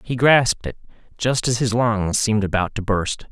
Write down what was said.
He grasped it, just as his lungs seemed about to burst.